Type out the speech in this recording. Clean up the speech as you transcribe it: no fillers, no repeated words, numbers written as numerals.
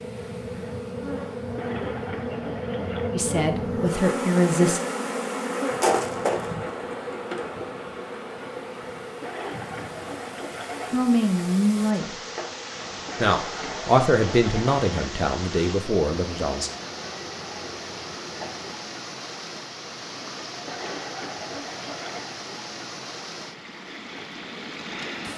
she said with her irresistible. Romanian life. Now, Arthur had been to Nottingham Town the day before Little John's.